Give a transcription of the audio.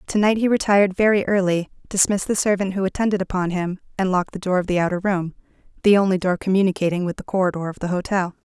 Tonight he retired very early, dismissed the servant who attended upon him, and locked the door of the outer room, the only door communicating with the corridor of the hotel.